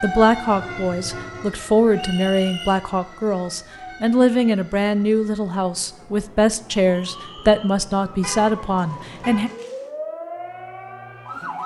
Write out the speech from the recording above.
The Black Hawk boys looked forward to marrying Black Hawk girls and living in a brand new little house with best chairs that must not be sat upon and